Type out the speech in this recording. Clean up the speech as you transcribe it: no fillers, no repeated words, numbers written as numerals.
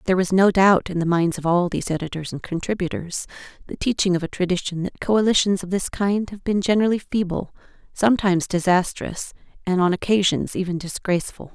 There was no doubt in the minds of all these editors and contributors, the teaching of a tradition that coalitions of this kind have been generally feeble, sometimes disastrous, and on occasions even disgraceful.